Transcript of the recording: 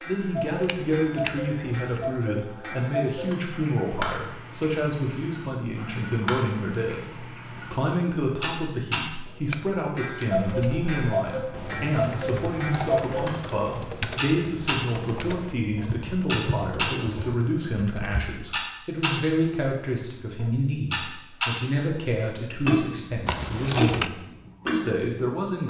Then he gathered together the trees he had uprooted and made a huge funeral pyre, such as was used by the ancients in burning their dead. Climbing to the top of the heap, he spread out the skin of the Nemean lion, and, supporting himself upon his club, gave the signal for Philoctetes to kindle the fire that was to reduce him to ashes. It was very characteristic of him indeed, that he never cared at whose expense he was living. These days there was indeed